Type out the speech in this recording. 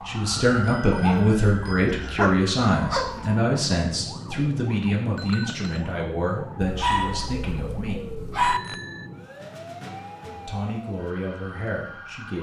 She was staring up at me with her great, curious eyes, and I sensed, through the medium of the instrument I wore, that she was thinking of me. Tawny glory of her hair, she gave